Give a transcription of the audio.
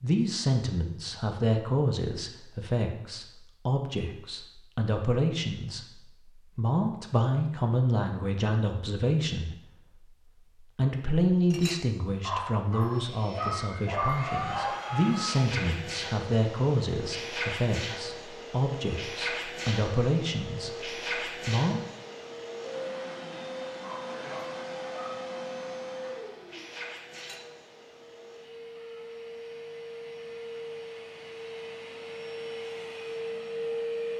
These sentiments have their causes, effects, objects, and operations, marked by common language and observation, and plainly distinguished from those of the selfish passions. These sentiments have their causes, effects, objects, and operations, marked